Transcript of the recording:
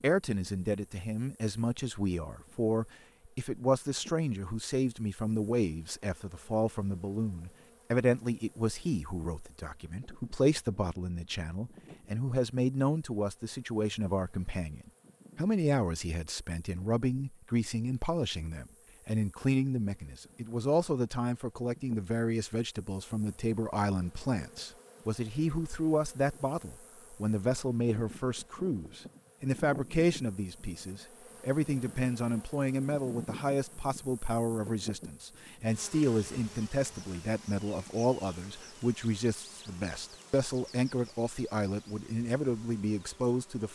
Ayrton is indebted to him as much as we are, for if it was the stranger who saved me from the waves after the fall from the balloon, evidently it was he who wrote the document, who placed the bottle in the channel, and who has made known to us the situation of our companion. How many hours he had spent in rubbing, greasing, and polishing them, and in cleaning the mechanism. It was also the time for collecting the various vegetables from the Tabor Island plants. Was it he who threw us that bottle when the vessel made her first cruise? In the fabrication of these pieces, everything depends on employing a metal with the highest possible power of resistance, and steel is incontestably that metal of all others which resists the best. The vessel anchored off the islet would inevitably be exposed to the